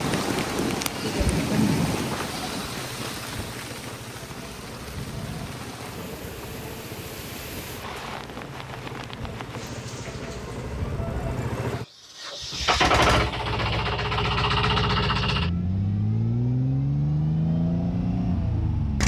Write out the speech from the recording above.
(no speech)